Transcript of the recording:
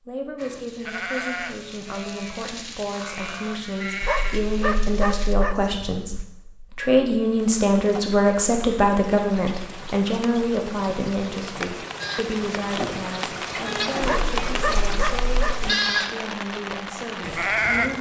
Labour was given representation on the important boards and commissions dealing with industrial questions. Trade union standards were accepted by the government and generally applied in industry. Should be regarded as unfair, it could be said, solely in Austria-Hungary and Serbia.